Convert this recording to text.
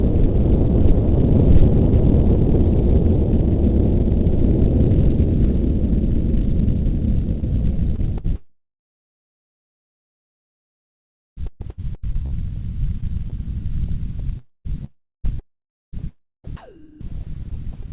(no speech)